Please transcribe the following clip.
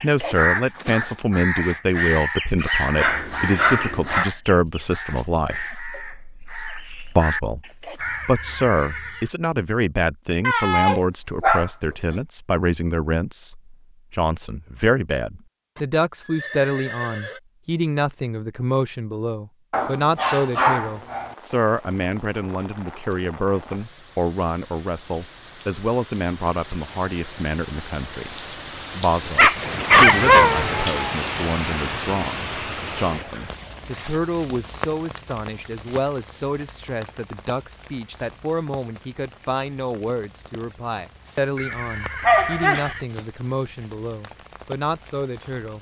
No, sir, let fanciful men do as they will, depend upon it. It is difficult to disturb the system of life. Boswell. But, sir, is it not a very bad thing for landlords to oppress their tenants by raising their rents? Johnson. Very bad. The ducks flew steadily on, heeding nothing of the commotion below. But not so the hero. Sir, a man bred in London will carry a burthen, or run, or wrestle, as well as a man brought up in the hardiest manner in the country. Boswell. Too little, I suppose, Mr. London is strong. Johnson. The turtle was so astonished as well as so distressed at the duck's speech that for a moment he could find no words to reply. Steadily on, heeding nothing of the commotion below. But not so the turtle.